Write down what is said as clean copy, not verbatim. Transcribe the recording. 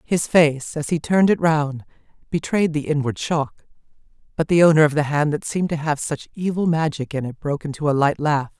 His face, as he turned it round, betrayed the inward shock. But the owner of the hand that seemed to have such evil magic in it broke into a light laugh.